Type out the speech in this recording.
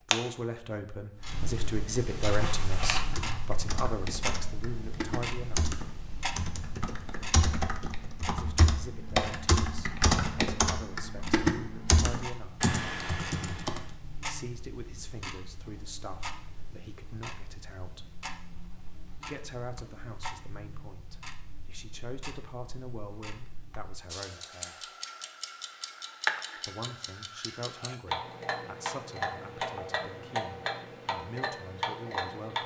Drawers were left open, as if to exhibit their emptiness, but in other respects the room looked tidy enough. He seized it with his fingers through the stuff, but he could not get it out. To get her out of the house was the main point. If she chose to depart in a whirlwind, that was her own affair. For one thing, she felt hungry. At Sutton her appetite had been keen, and mealtimes were always welcome.